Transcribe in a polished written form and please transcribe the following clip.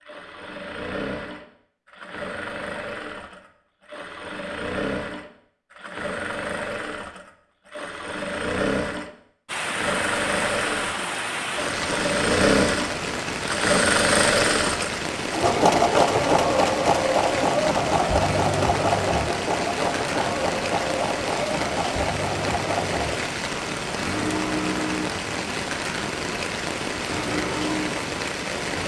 (no speech)